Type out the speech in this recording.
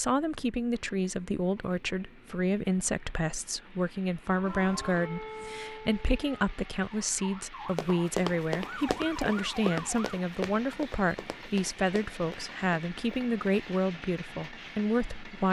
saw them keeping the trees of the old orchard free of insect pests, working in Farmer Brown's garden, and picking up the countless seeds of weeds everywhere, he began to understand something of the wonderful part these feathered folks have in keeping the great world beautiful and worth